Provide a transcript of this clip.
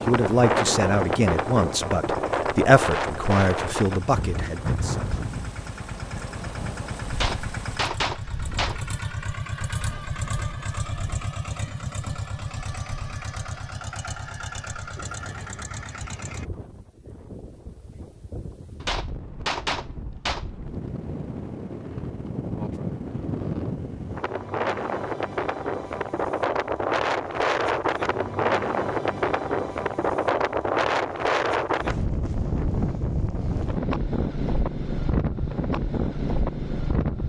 He would have liked to set out again at once, but the effort required to fill the bucket had been sunk.